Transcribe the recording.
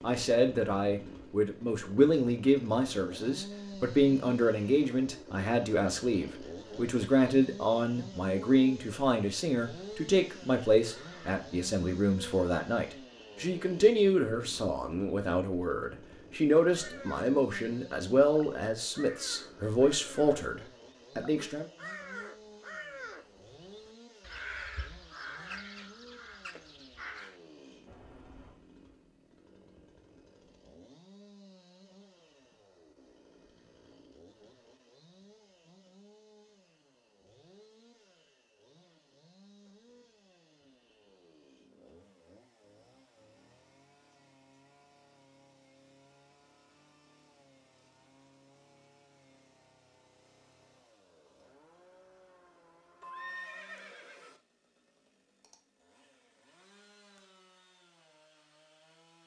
I said that I would most willingly give my services, but being under an engagement, I had to ask leave, which was granted on my agreeing to find a singer to take my place at the assembly rooms for that night. She continued her song without a word. She noticed my emotion as well as Smith's. Her voice faltered at the extreme.